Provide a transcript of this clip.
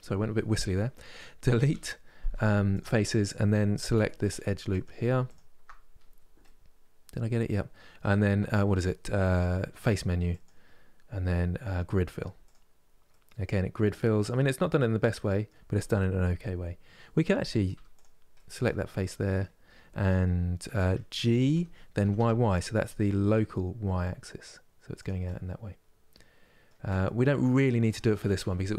So I went a bit whistly there. Delete faces, and then select this edge loop here. Did I get it? Yep. And then what is it? Face menu, and then grid fill. Again, it grid fills. I mean, it's not done in the best way, but it's done in an okay way. We can actually select that face there, and G, then YY. So that's the local Y axis. So it's going out in that way. We don't really need to do it for this one because